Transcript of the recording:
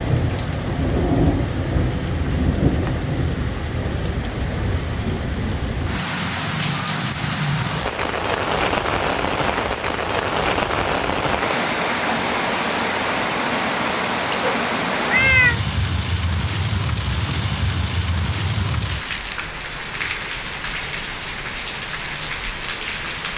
(no speech)